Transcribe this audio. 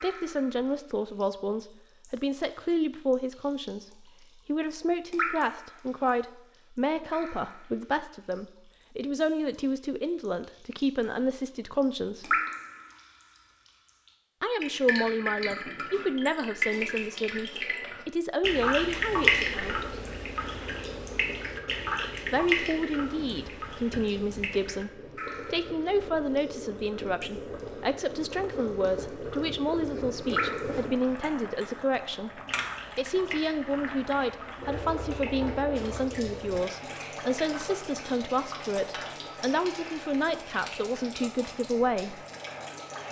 If this ungenerous thought of Osborne's had been set clearly before his conscience, he would have smote his breast, and cried mea culpa with the best of them. It was only that he was too indolent to keep an unassisted conscience. "I am sure, Molly, my love, you could never have so misunderstood me. It is only on Lady Harriet's account." "Very forward indeed," continued Mrs. Gibson, taking no further notice of the interruption, except to strengthen the words, to which Molly's little speech had been intended as a correction. "It seems the young woman who died had a fancy for being buried in something of yours, and so the sisters come to ask for it, and I was looking for a nightcap that wasn't too good to give away."